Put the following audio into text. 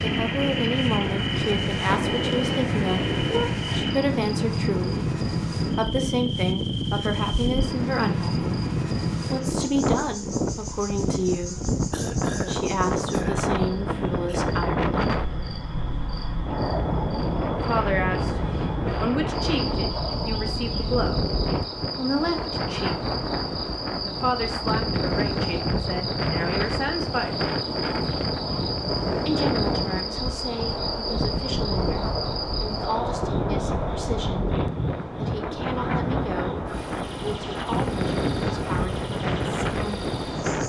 However, at any moment she had been asked what she was thinking of, she could have answered truly. Of the same thing, of her happiness and her unhappiness. "What's to be done, according to you?" she asked with the same frivolous irony. Father asked, "On which cheek did you receive the blow?" "On the left cheek." The father slapped her right cheek and said, "Now you are satisfied." In general terms, he'll say, in his official manner, and with all distinctness and precision, that he cannot let me go, and will take all measures in his power to prevent its sound.